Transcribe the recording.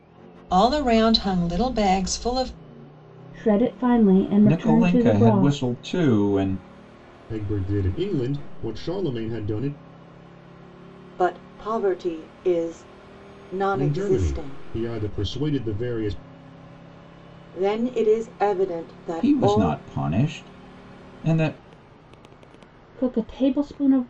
All around hung little bags full of... Shred it finely and return to the broth. Nicolinka had whistled too, and... Egbert did in England what Charlemagne had done in... But poverty is non-existing. He either persuaded the various... Then it is evident that he was not punished, and that... Cook a tablespoon of...